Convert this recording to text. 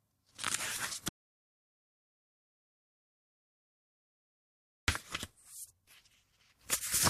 (no speech)